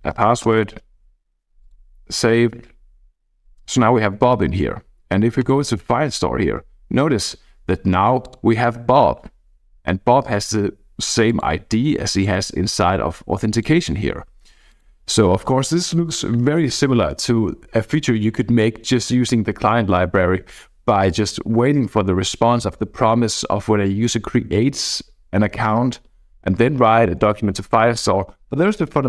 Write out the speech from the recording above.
a password, save. So now we have Bob in here. And if we go to File Store here, notice that now we have Bob. And Bob has the same ID as he has inside of authentication here. So of course, this looks very similar to a feature you could make just using the client library by just waiting for the response of the promise of when a user creates an account and then write a document to File Store. But there's the fundamental